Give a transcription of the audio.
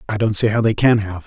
I don't see how they can have.